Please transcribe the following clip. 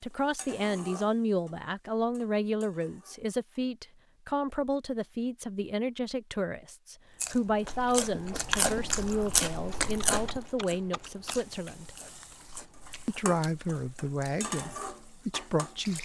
To cross the Andes on muleback along the regular routes is a feat comparable to the feats of the energetic tourists who by thousands traverse the mule trails in out-of-the-way nooks of Switzerland. The driver of the wagon which brought you